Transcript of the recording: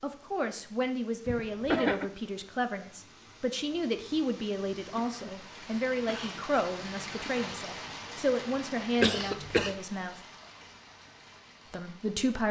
Of course, Wendy was very elated over Peter's cleverness, but she knew that he would be elated also, and very likely crow and thus betray himself, so at once her hands went out to cover his mouth. The two pirates